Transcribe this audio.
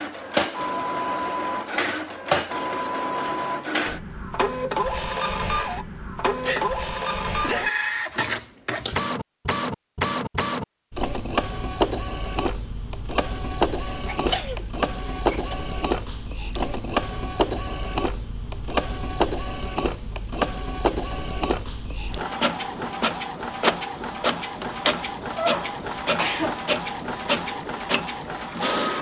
(no speech)